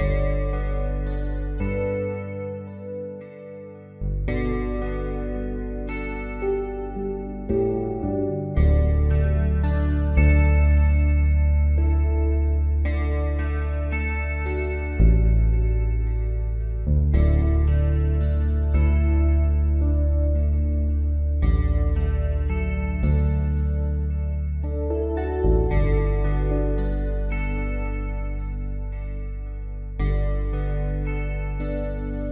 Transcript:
(no speech)